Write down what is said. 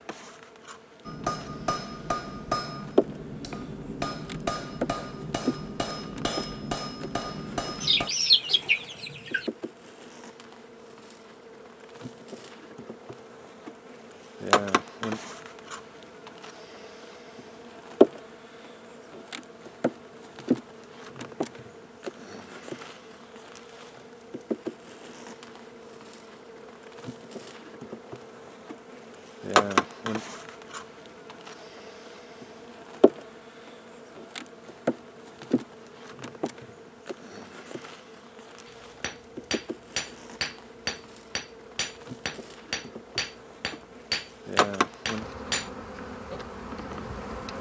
Ja, und